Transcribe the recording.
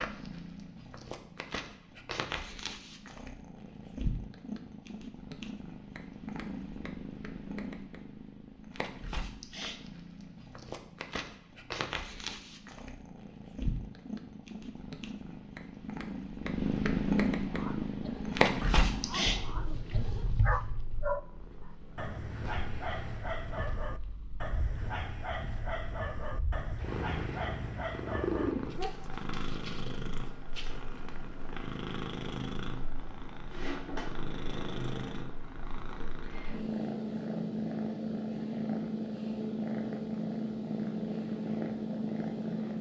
(no speech)